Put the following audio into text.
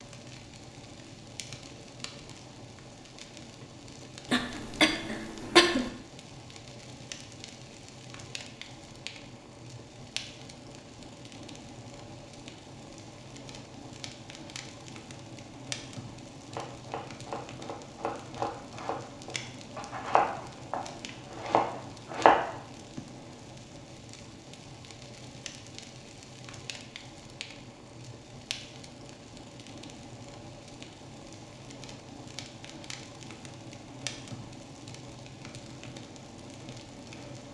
(no speech)